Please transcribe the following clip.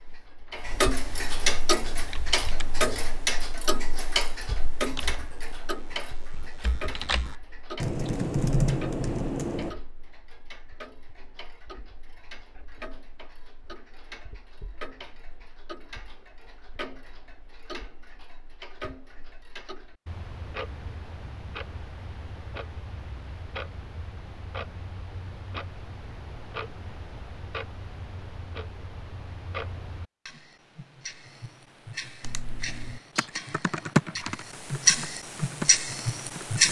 (no speech)